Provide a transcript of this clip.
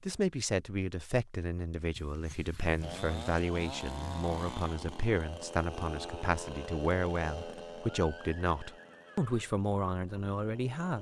This may be said to be a defect in an individual if he depends for his valuation more upon his appearance than upon his capacity to wear well, which Oak did not. I don't wish for more honour than I already have.